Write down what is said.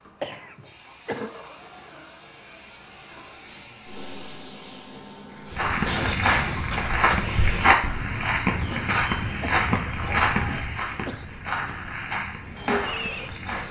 (no speech)